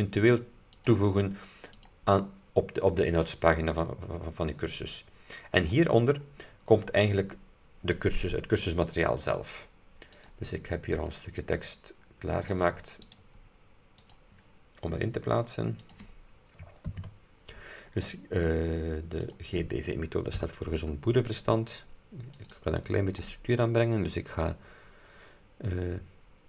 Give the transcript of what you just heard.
eventueel toevoegen op de inhoudspagina van je cursus. En hieronder komt eigenlijk het cursusmateriaal zelf. Dus ik heb hier al een stukje tekst klaargemaakt om erin te plaatsen. Dus de GBV-methode staat voor gezond boerenverstand. Ik kan een klein beetje structuur aanbrengen, dus ik ga